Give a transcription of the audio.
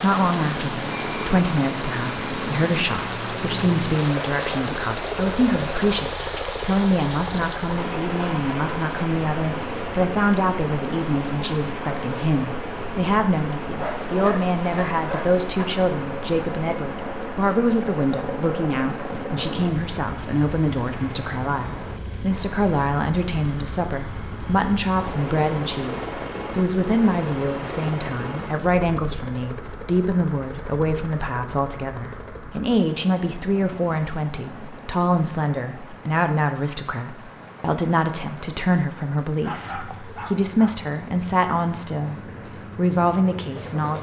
Not long afterwards, 20 minutes perhaps, I heard a shot, which seemed to be in the direction of the cup. I would think of Lucretius, telling me I must not come this evening and I must not come the other, but I found out they were the evenings when she was expecting him. They have no nephew. The old man never had but those 2 children, Jacob and Edward. Barbara was at the window, looking out, and she came herself and opened the door to Mr. Carlyle. Mr. Carlyle entertained them to supper, mutton chops and bread and cheese. He was within my view at the same time, at right angles from me, deep in the wood, away from the paths altogether. In age, he might be 3 or 4 and 20, tall and slender, an out-and-out aristocrat. Belle did not attempt to turn her from her belief. He dismissed her and sat on still, revolving the case in all its